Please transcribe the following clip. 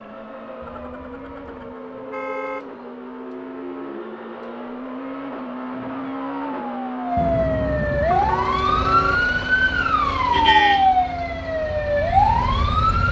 (no speech)